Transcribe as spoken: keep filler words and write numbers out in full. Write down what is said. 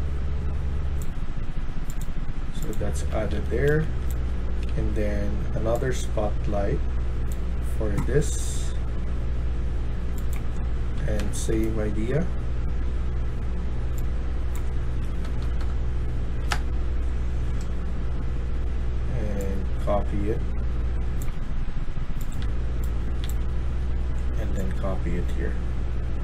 So that's added there. And then another spotlight for this, and same idea. And copy it, and then copy it here.